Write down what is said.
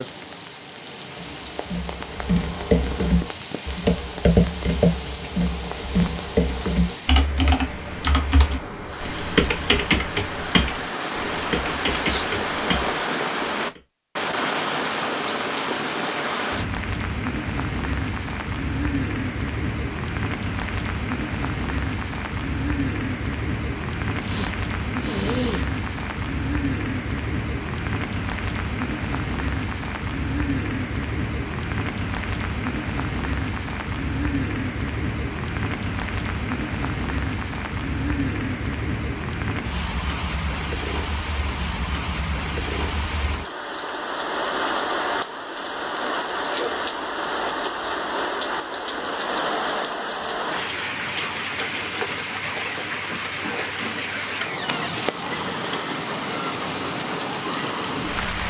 (no speech)